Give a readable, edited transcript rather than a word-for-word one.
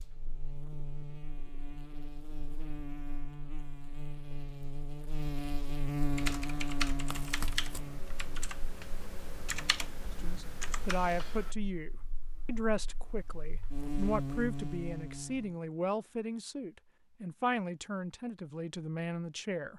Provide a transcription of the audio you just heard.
That I have put to you. He dressed quickly in what proved to be an exceedingly well-fitting suit, and finally turned tentatively to the man in the chair.